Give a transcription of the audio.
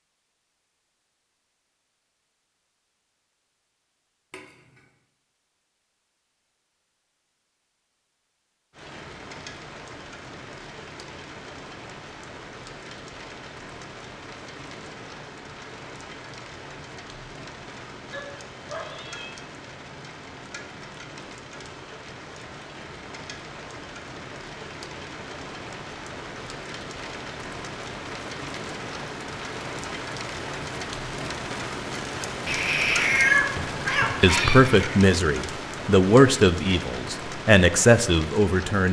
Is perfect misery, the worst of evils, and excessive overturning.